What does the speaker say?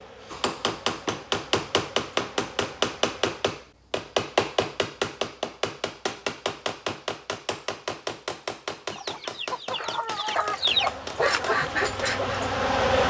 (no speech)